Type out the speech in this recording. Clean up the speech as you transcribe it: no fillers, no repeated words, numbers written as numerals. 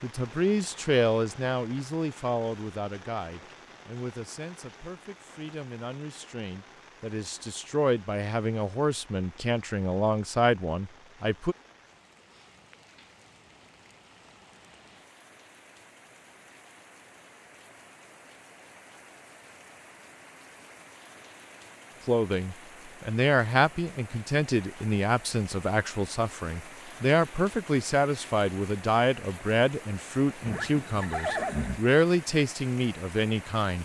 The Tabriz Trail is now easily followed without a guide, and with a sense of perfect freedom and unrestraint that is destroyed by having a horseman cantering alongside one, I put clothing, and they are happy and contented in the absence of actual suffering. They are perfectly satisfied with a diet of bread and fruit and cucumbers, rarely tasting meat of any kind.